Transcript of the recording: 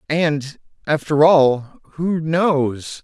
And, after all, who knows?